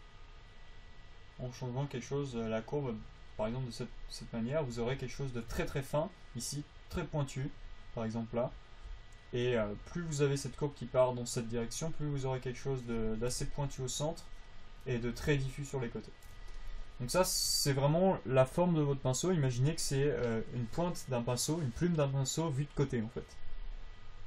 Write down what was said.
En changeant quelque chose, la courbe, par exemple de cette manière, vous aurez quelque chose de très très fin, ici, très pointu, par exemple là. Et plus vous avez cette courbe qui part dans cette direction, plus vous aurez quelque chose d'assez pointu au centre et de très diffus sur les côtés. Donc ça, c'est vraiment la forme de votre pinceau. Imaginez que c'est une pointe d'un pinceau, une plume d'un pinceau vue de côté en fait.